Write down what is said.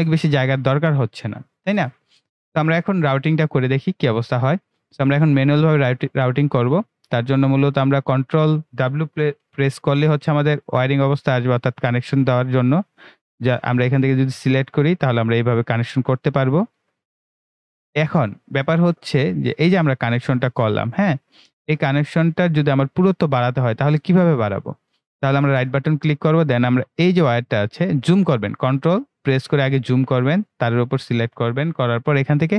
বেশি জায়গার দরকার হচ্ছে না, তাই না? তো আমরা এখন রাউটিংটা করে দেখি কি অবস্থা হয়। তো আমরা এখন ম্যানুয়ালভাবে রাউটিং করব। তার জন্য মূলত আমরা Ctrl+W প্রেস করলে হচ্ছে আমাদের ওয়্যারিং অবস্থা আসবে, অর্থাৎ কানেকশন দেওয়ার জন্য। যা আমরা এখান থেকে যদি সিলেক্ট করি তাহলে আমরা এইভাবে কানেকশন করতে পারবো। এখন ব্যাপার হচ্ছে যে এই যে আমরা কানেকশনটা করলাম, হ্যাঁ, এই কানেকশনটা যদি আমার পুরুত্ব বাড়াতে হয় তাহলে কিভাবে বাড়াবো? তাহলে আমরা রাইট বাটন ক্লিক করব, দেন আমরা এই যে ওয়্যারটা আছে জুম করবেন, কন্ট্রোল প্রেস করে আগে জুম করবেন, তার উপর সিলেক্ট করবেন, করার পর এখান থেকে